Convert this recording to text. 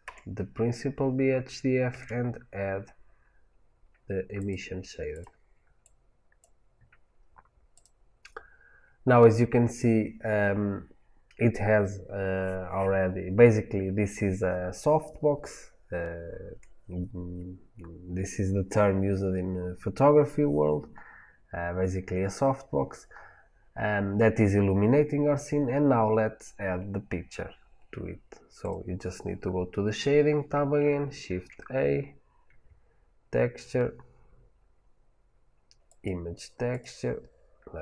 the principal BHDF and add the emission shader. Now, as you can see, it has already, basically this is a softbox. This is the term used in the photography world, basically a softbox that is illuminating our scene. And now let's add the picture to it. So you just need to go to the shading tab again, Shift A, texture, image texture.